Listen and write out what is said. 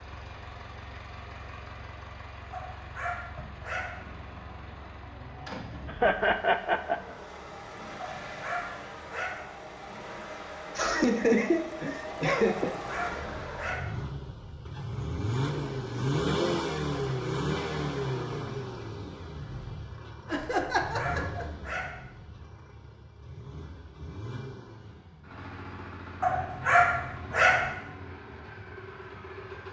(no speech)